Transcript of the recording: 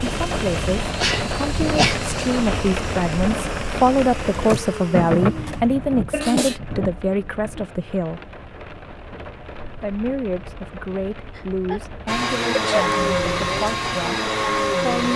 In some places, a continuous stream of these fragments followed up the course of a valley and even extended to the very crest of the hill. By myriads of great, loose, angular fragments of the park rock,